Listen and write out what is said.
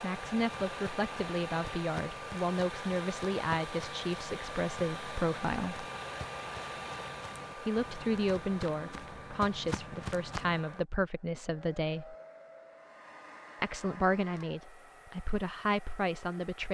Maxineff looked reflectively about the yard, while Noakes nervously eyed his chief's expressive profile. He looked through the open door, conscious for the first time of the perfectness of the day. Excellent bargain I made. I put a high price on the betrayal